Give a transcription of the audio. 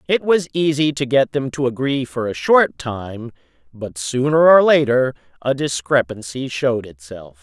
It was easy to get them to agree for a short time, but sooner or later a discrepancy showed itself.